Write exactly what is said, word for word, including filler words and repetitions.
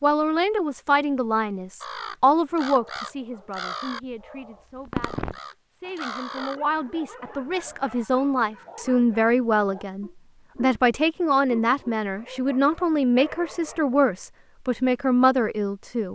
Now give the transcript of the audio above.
While Orlando was fighting the lioness, Oliver woke to see his brother, whom he had treated so badly, saving him from a wild beast at the risk of his own life. Soon very well again, that by taking on in that manner she would not only make her sister worse, but make her mother ill too.